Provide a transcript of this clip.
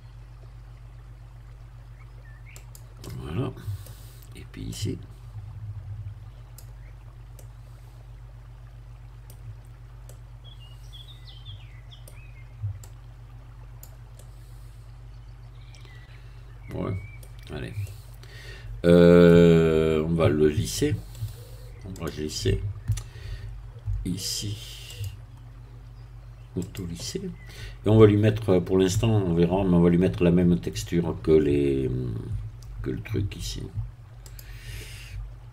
Voilà. Et puis ici. Ouais, allez. On va le lisser. On va lisser. Ici. Auto-lisser. Et on va lui mettre, pour l'instant, on verra, mais on va lui mettre la même texture que le truc ici.